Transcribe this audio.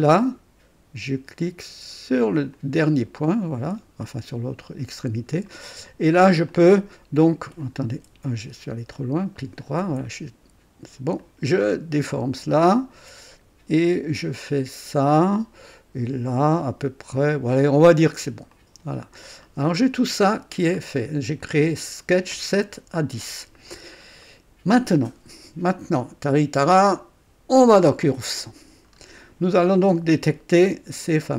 Là, je clique sur le dernier point, voilà, enfin sur l'autre extrémité. Et là, je peux donc, attendez, je suis allé trop loin, clic droit, voilà, c'est bon, je déforme cela et je fais ça. Et là, à peu près, voilà, on va dire que c'est bon. Voilà. Alors j'ai tout ça qui est fait. J'ai créé sketch 7 à 10. Maintenant, taritara, on va dans Curves. Nous allons donc détecter ces fameux